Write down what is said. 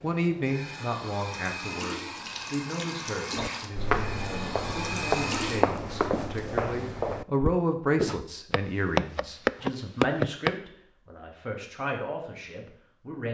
One evening, not long afterward, we noticed Bert in his own home looking at his chains, particularly a row of bracelets and earrings. Pieces of manuscript. When I first tried authorship, were read